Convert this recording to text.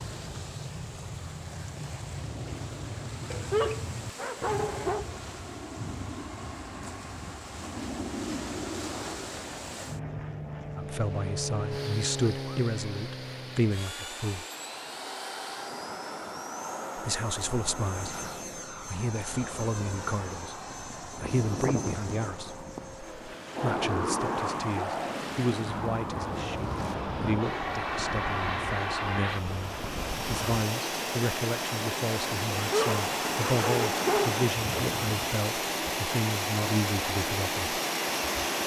Fell by his side, and he stood irresolute, feeling like a fool. This house is full of spies. I hear their feet follow me in the corridors. I hear them breathe behind the arras. Ratchan stopped his tears. He was as white as a sheet, but he looked Dick steadily in the face and never moved. His violence, the recollection of the forester he had slain, above all, the vision of Nick felt, the thing was not easy to be forgotten.